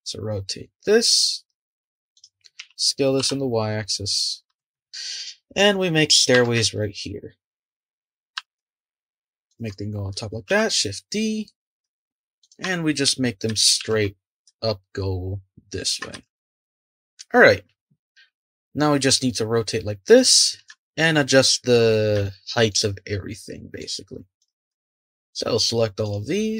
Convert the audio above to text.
So rotate this, scale this on the y-axis, and we make stairways right here. Make them go on top like that, Shift D, and we just make them straight up go this way. Alright, now we just need to rotate like this and adjust the heights of everything basically. So I'll select all of these.